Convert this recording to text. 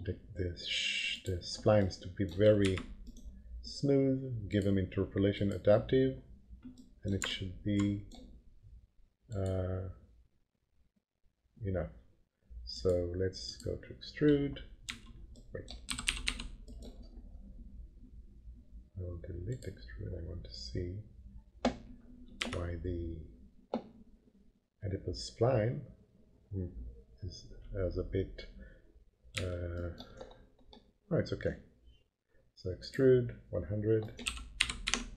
the splines to be very smooth, give them interpolation adaptive, and it should be enough. So let's go to extrude. Wait, I will delete extrude. I want to see why the adipose spline is a bit oh, it's okay. So extrude 100,